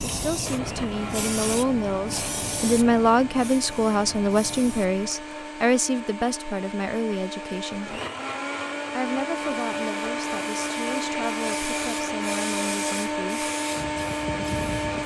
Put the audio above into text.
It still seems to me that in the Lowell Mills and in my log cabin schoolhouse on the western prairies, I received the best part of my early education. I have never forgotten the verse that the strange traveler picked up somewhere among the Zinfi.